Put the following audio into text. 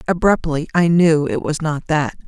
Abruptly, I knew it was not that.